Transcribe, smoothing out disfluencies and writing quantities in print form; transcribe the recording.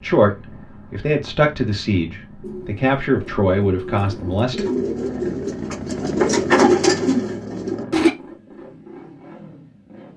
In short, if they had stuck to the siege, the capture of Troy would have cost them less.